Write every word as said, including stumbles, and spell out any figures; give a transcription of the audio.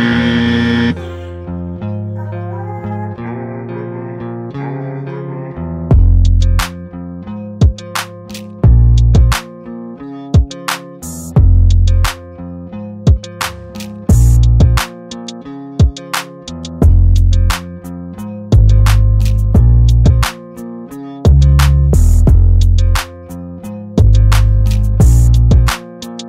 (no speech)